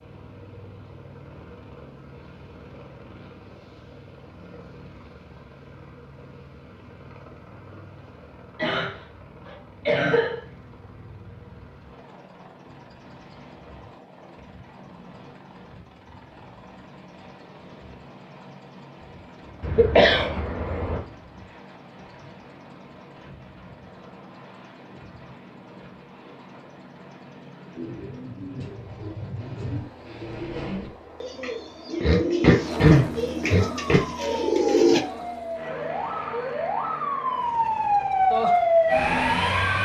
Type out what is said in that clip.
(no speech)